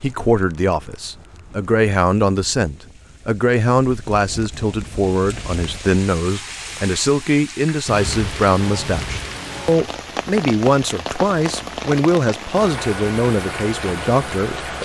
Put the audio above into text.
He quartered the office, a greyhound on the scent, a greyhound with glasses tilted forward on his thin nose and a silky, indecisive brown mustache. Well, maybe once or twice, when Will has positively known of a case where a doctor,